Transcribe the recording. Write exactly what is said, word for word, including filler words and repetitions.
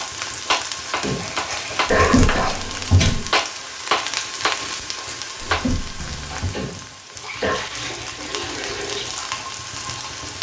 (no speech)